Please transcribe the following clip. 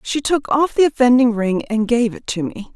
She took off the offending ring and gave it to me.